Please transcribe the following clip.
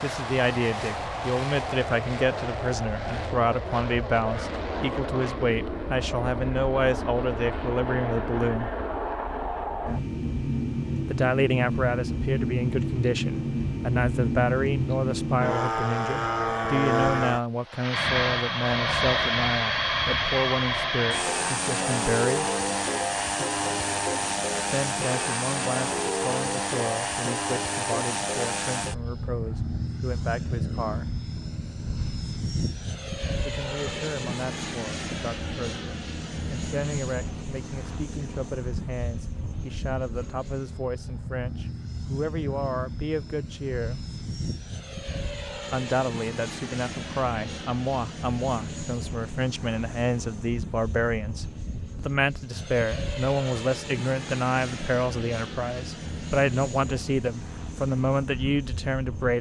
This is the idea, Dick. You'll admit that if I can get to the prisoner and throw out a quantity of ballast equal to his weight, I shall have in no wise altered the equilibrium of the balloon. The dilating apparatus appeared to be in good condition, and neither the battery nor the spiral had been injured. Do you know now in what kind of soil that man of self-denial, that poor one in spirit, has just been buried? Then, casting one glance at the color of the soil, beneath which the body before turned from repose, he went back to his car. We can reassure him on that score, thought the prisoner, and standing erect, making a speaking trumpet of his hands, he shouted at the top of his voice in French, "Whoever you are, be of good cheer." Undoubtedly, that supernatural cry, "À moi, comes from a Frenchman in the hands of these barbarians. The man to despair. No one was less ignorant than I of the perils of the enterprise, but I did not want to see them. From the moment that you determined to brave